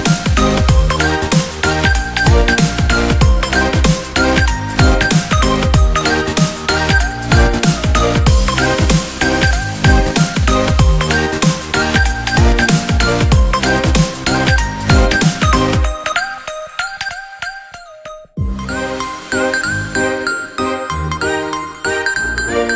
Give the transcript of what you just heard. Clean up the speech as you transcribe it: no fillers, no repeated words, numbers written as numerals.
(no speech)